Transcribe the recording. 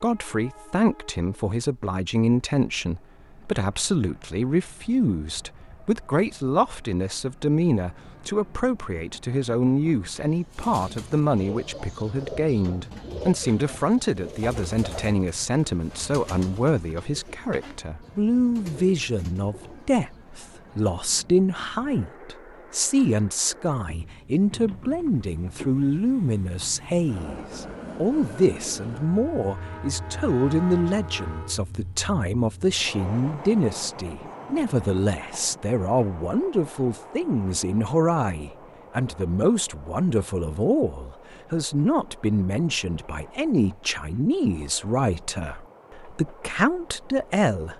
Godfrey thanked him for his obliging intention, but absolutely refused, with great loftiness of demeanour, to appropriate to his own use any part of the money which Pickle had gained, and seemed affronted at the other's entertaining a sentiment so unworthy of his character. Blue vision of depth, lost in height, sea and sky interblending through luminous haze. All this and more is told in the legends of the time of the Qin dynasty. Nevertheless, there are wonderful things in Horai, and the most wonderful of all has not been mentioned by any Chinese writer. The Count de L